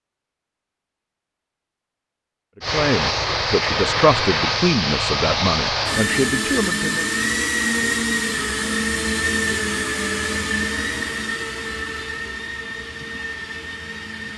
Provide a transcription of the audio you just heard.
Claimed that she distrusted the cleanness of that money, and she had determined to...